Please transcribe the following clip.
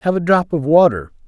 Have a drop of water.